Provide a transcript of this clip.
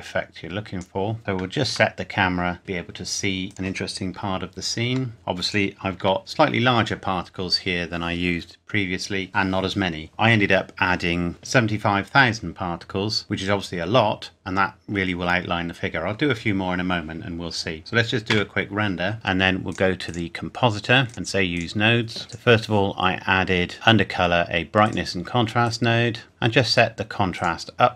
effect you're looking for. So we'll just set the camera to be able to see an interesting part of the scene. Obviously I've got slightly larger particles here than I used previously and not as many. I ended up adding 75,000 particles, which is obviously a lot, and that really will outline the figure. I'll do a few more in a moment and we'll see. So let's just do a quick render, and then we'll go to the compositor and say use nodes. So first of all, I added under color a brightness and contrast node and just set the contrast up